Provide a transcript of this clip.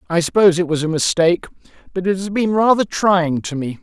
I suppose it was a mistake, but it has been rather trying to me.